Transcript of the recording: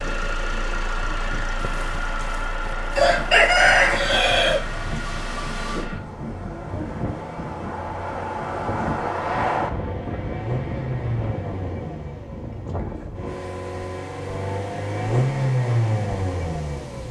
(no speech)